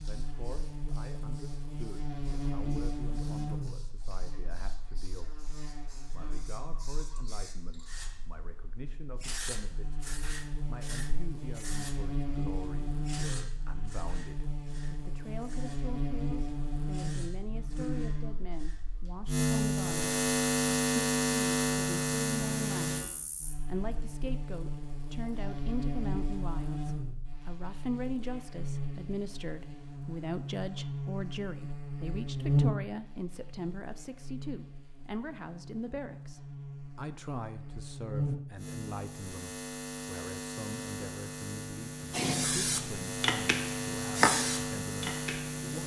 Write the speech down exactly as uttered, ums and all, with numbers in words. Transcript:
Thenceforth, I understood that however wonderful a society I had to build, my regard for its enlightenment, my recognition of its benefits, my enthusiasm for its glory were unbounded. If the trail could have told tales, there would be many a story of dead men washed upon the bodies, and like the scapegoat, turned out into the mountain wilds, a rough and ready justice administered without judge or jury. They reached Victoria in September of sixty-two and were housed in the barracks. I tried to serve and enlighten them, whereas some endeavored to mislead them. Christians who have